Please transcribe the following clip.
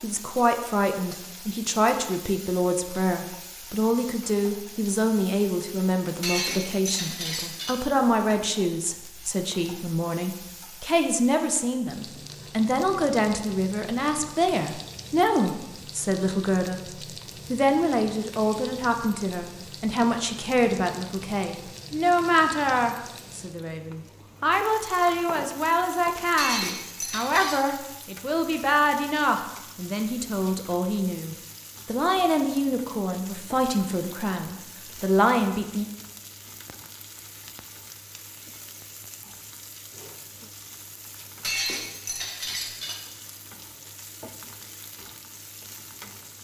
He was quite frightened, and he tried to repeat the Lord's Prayer, but all he could do, he was only able to remember the multiplication table. "I'll put on my red shoes," said she one morning. "Kay has never seen them, and then I'll go down to the river and ask there." "No," said little Gerda, who then related all that had happened to her and how much she cared about little Kay. "No matter," said the raven. "I will tell you as well as I can. However, it will be bad enough." And then he told all he knew. The lion and the unicorn were fighting for the crown. The lion beat the...